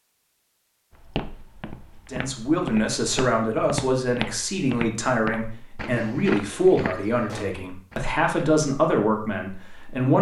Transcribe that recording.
Dense wilderness that surrounded us was an exceedingly tiring and really foolhardy undertaking. With half a dozen other workmen and one